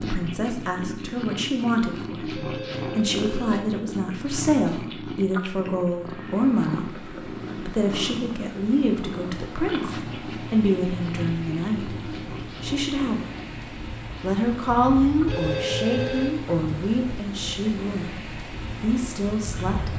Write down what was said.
The Princess asked her what she wanted for it, and she replied that it was not for sale, either for gold or money, but that if she could get leave to go to the Prince and be with him during the night, she should have it, let her call him or shake him or weep as she would, he still slept